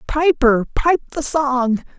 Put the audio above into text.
Piper, pipe the song.